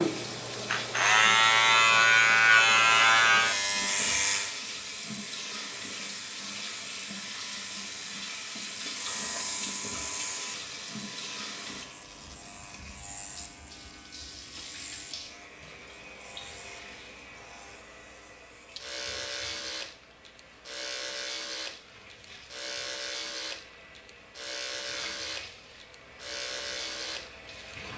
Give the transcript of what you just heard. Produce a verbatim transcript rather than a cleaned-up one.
(no speech)